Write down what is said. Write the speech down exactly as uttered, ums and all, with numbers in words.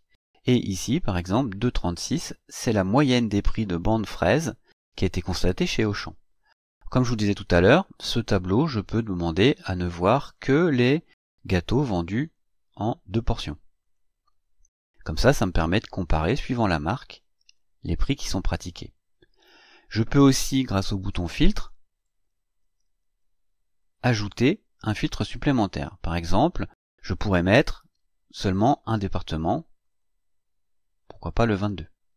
Et ici, par exemple, deux virgule trente-six, c'est la moyenne des prix de bande fraise qui a été constatée chez Auchan. Comme je vous disais tout à l'heure, ce tableau, je peux demander à ne voir que les gâteaux vendus en deux portions. Comme ça, ça me permet de comparer, suivant la marque, les prix qui sont pratiqués. Je peux aussi, grâce au bouton filtre, ajouter un filtre supplémentaire. Par exemple, je pourrais mettre seulement un département, pourquoi pas le vingt-deux.